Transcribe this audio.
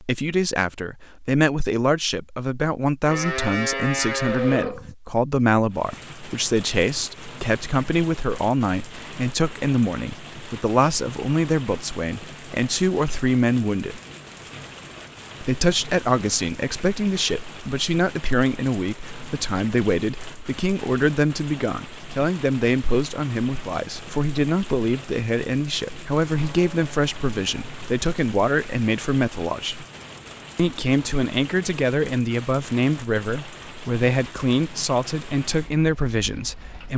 A few days after, they met with a large ship of about 1,000 tons and 600 men, called the Malabar, which they chased, kept company with her all night, and took in the morning, with the loss of only their boatswain and 2 or 3 men wounded. They touched at Augustine, expecting the ship, but she not appearing in a week, the time they waited, the king ordered them to be gone, telling them they imposed on him with lies, for he did not believe they had any ship. However, he gave them fresh provision. They took in water and made for Methelage. They came to an anchor together in the above named river, where they had cleaned, salted, and took in their provisions, and